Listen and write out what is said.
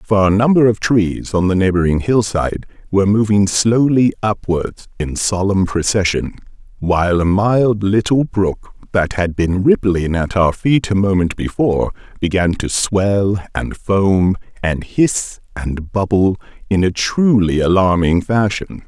for a number of trees on the neighboring hillside were moving slowly upwards in solemn procession, while a mild little brook that had been rippling at our feet a moment before began to swell and foam and hiss and bubble in a truly alarming fashion.